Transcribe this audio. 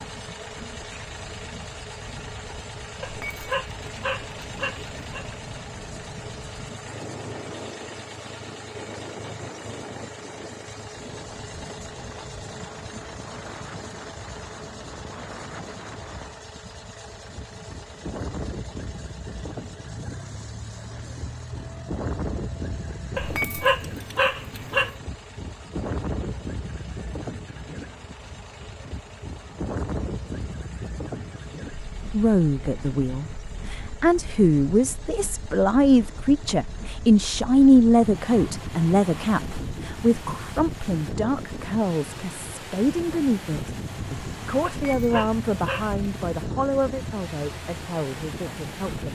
Rogue at the wheel. And who was this blithe creature in shiny leather coat and leather cap, with crumpling dark curls cascading beneath it? Caught the other arm from behind by the hollow of its elbow and held his victim helpless.